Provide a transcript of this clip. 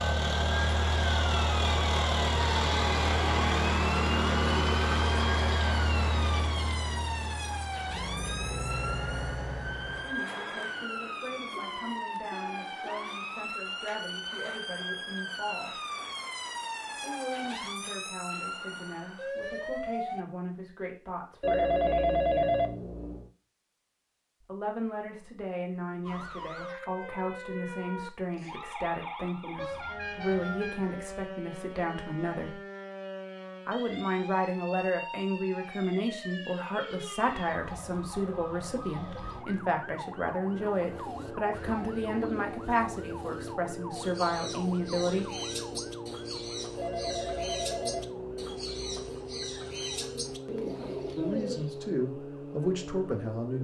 Quotation of one of his great thoughts for every day in the year. 11 letters today and 9 yesterday, all couched in the same strain of ecstatic thankfulness. Really, you can't expect me to sit down to another. I wouldn't mind writing a letter of angry recrimination or heartless satire to some suitable recipient. In fact, I should rather enjoy it. But I've come to the end of my capacity for expressing servile amiability. Reasons, too, of which Torpenhow knew